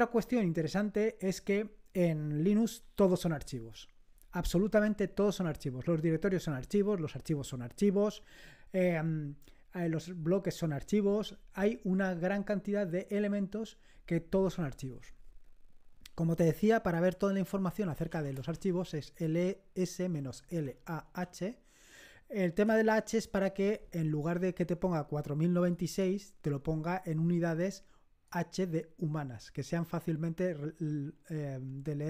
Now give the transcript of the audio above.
Otra cuestión interesante es que en Linux todos son archivos. Absolutamente todos son archivos. Los directorios son archivos, los archivos son archivos, los bloques son archivos. Hay una gran cantidad de elementos que todos son archivos. Como te decía, para ver toda la información acerca de los archivos es ls-lah. El tema de la H es para que en lugar de que te ponga 4096, te lo ponga en unidades H de humanas, que sean fácilmente de leer